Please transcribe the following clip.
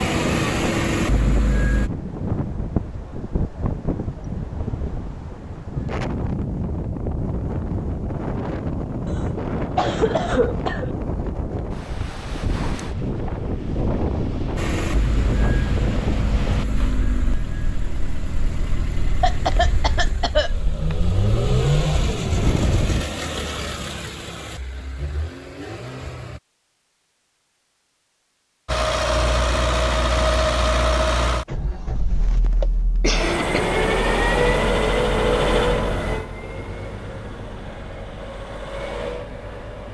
(no speech)